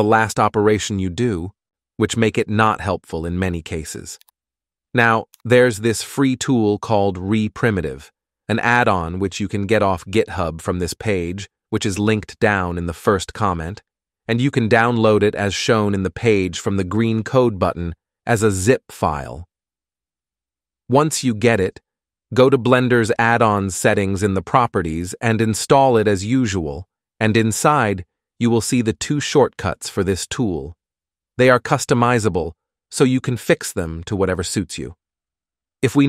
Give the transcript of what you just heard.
the last operation you do, which make it not helpful in many cases. Now, there's this free tool called RePrimitive, an add-on which you can get off GitHub from this page, which is linked down in the first comment, and you can download it as shown in the page from the green code button as a zip file. Once you get it, go to Blender's add-ons settings in the properties and install it as usual, and inside, you will see the 2 shortcuts for this tool. They are customizable, so you can fix them to whatever suits you. If we